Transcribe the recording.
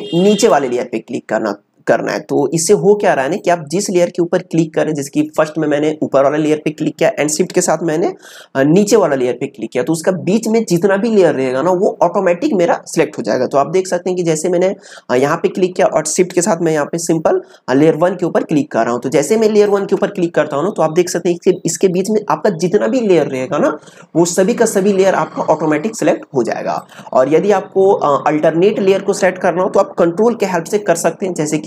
नीचे वाले लेयर पे क्लिक करना है। तो इससे हो क्या रहा है ना कि आप जिस लेयर के ऊपर क्लिक करें, जैसे कि फर्स्ट में मैंने ऊपर वाला लेयर पे क्लिक किया एंड शिफ्ट के साथ मैंने नीचे वाला लेयर पे क्लिक किया, तो उसका बीच में जितना भी लेयर रहेगा ना वो ऑटोमेटिक मेरा सिलेक्ट हो जाएगा। तो आप देख सकते हैं कि जैसे मैंने यहाँ पे क्लिक किया और शिफ्ट के साथ मैं यहाँ पे सिंपल लेयर 1 के ऊपर क्लिक कर रहा हूँ। तो जैसे मैं लेयर 1 के ऊपर क्लिक करता हूँ ना तो आप देख सकते हैं इसके बीच में आपका जितना भी लेयर रहेगा ना वो सभी का सभी लेयर आपका ऑटोमेटिक सिलेक्ट हो जाएगा। और यदि आपको अल्टरनेट लेयर को सेलेक्ट करना हो तो आप कंट्रोल के हेल्प से कर सकते हैं, जैसे